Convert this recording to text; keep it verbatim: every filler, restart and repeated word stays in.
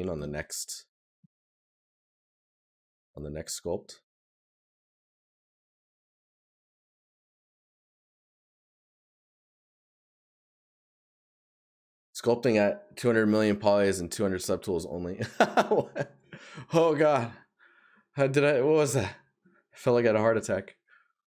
on the next on the next sculpt. Sculpting at two hundred million polys and two hundred subtools only. Oh God, how did I? What was that? I felt like I had a heart attack.